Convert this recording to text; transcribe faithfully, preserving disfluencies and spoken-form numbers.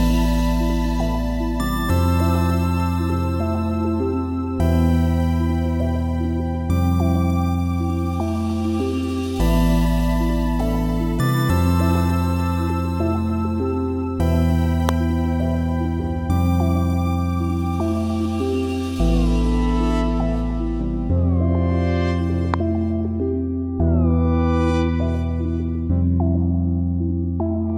(no speech)